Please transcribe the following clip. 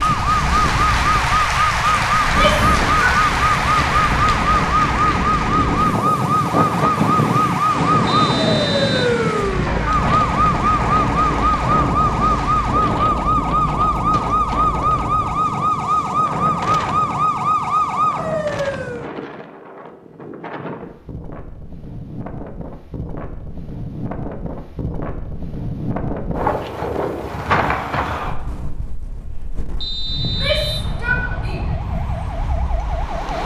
(no speech)